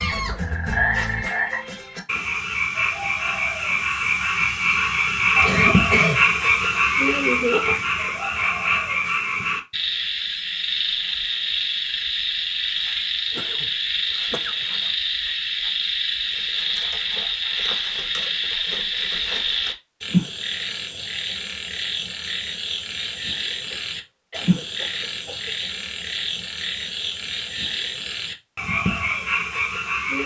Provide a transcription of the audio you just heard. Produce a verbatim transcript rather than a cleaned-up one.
Mhm.